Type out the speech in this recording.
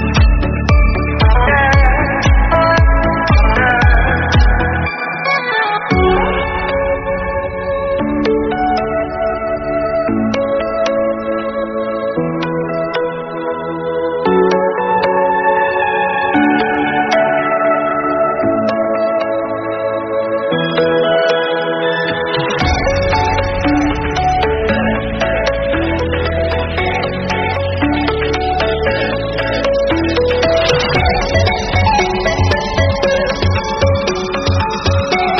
(no speech)